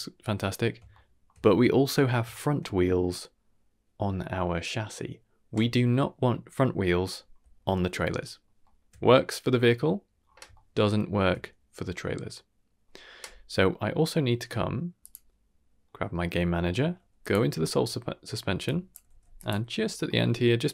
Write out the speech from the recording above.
fantastic. But we also have front wheels on our chassis. We do not want front wheels on the trailers. Works for the vehicle, doesn't work for the trailers. So I also need to come, grab my game manager, go into the sole suspension, and just at the end here, just